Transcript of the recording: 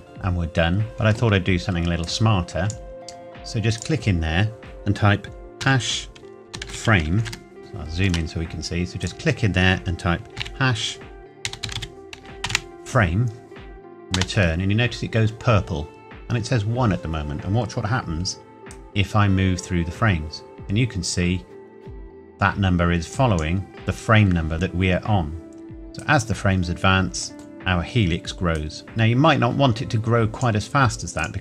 and we're done. But I thought I'd do something a little smarter. So just click in there and type hash frame. So I'll zoom in so we can see. So just click in there and type hash frame return, and you notice it goes purple and it says 1 at the moment. And watch what happens if I move through the frames, and you can see that number is following the frame number that we are on. So as the frames advance, our helix grows. Now you might not want it to grow quite as fast as that